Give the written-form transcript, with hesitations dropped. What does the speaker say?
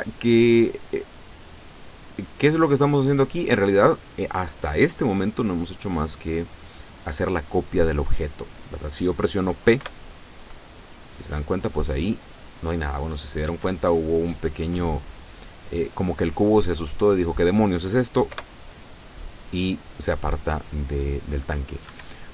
¿qué es lo que estamos haciendo aquí? En realidad, hasta este momento no hemos hecho más que hacer la copia del objeto, ¿verdad? Si yo presiono P, si se dan cuenta, pues ahí no hay nada. Bueno, si se dieron cuenta, hubo un pequeño, como que el cubo se asustó y dijo, ¿qué demonios es esto? Y se aparta del tanque.